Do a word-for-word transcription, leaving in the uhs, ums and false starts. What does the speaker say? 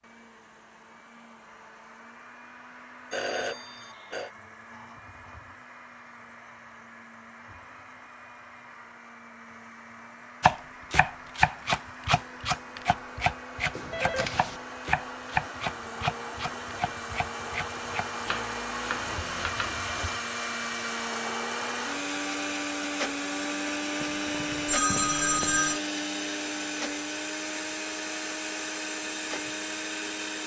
(no speech)